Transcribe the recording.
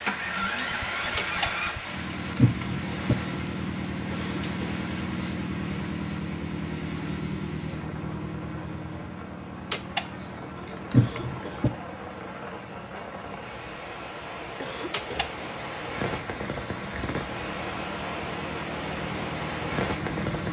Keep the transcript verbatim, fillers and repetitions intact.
(no speech)